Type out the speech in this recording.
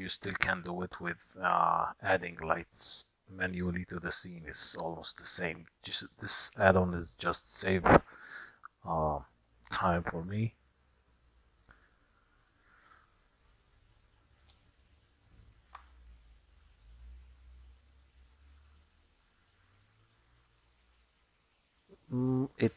you still can do it with adding lights manually to the scene. It's almost the same. Just this add-on is just save time for me. It